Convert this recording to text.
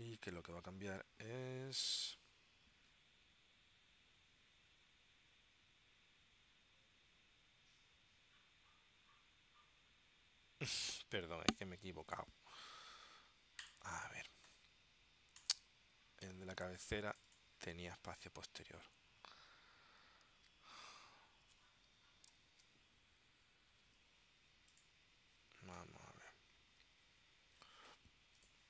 Y que lo que va a cambiar es... Perdón, es que me he equivocado. A ver. El de la cabecera tenía espacio posterior. Vamos a ver.